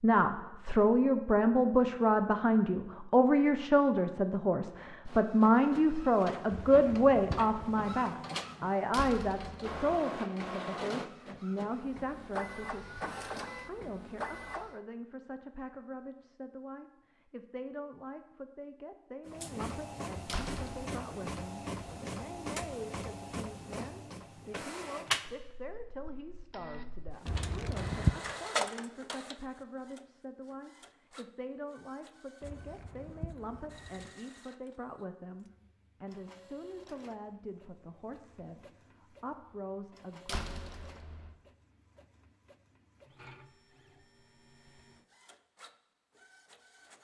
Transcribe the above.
"Now, throw your bramble bush rod behind you, over your shoulder," said the horse, "but mind you throw it a good way off my back." "Aye, aye, that's the soul coming," said the horse. "Now he's after us with his—" "I don't care a farthing for such a pack of rubbish," said the wife. "If they don't like what they get, they may lump it and eat what they brought with them." "Nay, nay," said the king's man, "the king won't stick there till he's starved to death." "I don't care a farthing for such a pack of rubbish," said the wife. "If they don't like what they get, they may lump it and eat what they brought with them." And as soon as the lad did what the horse said, up rose a